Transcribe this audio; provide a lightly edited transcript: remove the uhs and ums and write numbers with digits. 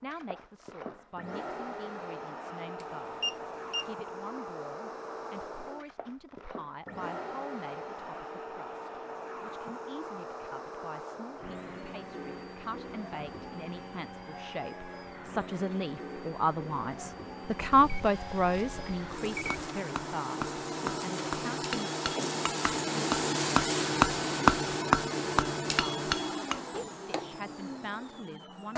Now make the sauce by mixing the ingredients named above. Give it one boil and pour it into the pie by a hole made at the top of the crust, which can easily be covered by a small piece of pastry cut and baked in any fanciful shape, such as a leaf or otherwise. The carp both grows and increases very fast, and is counted in this fish has been found to live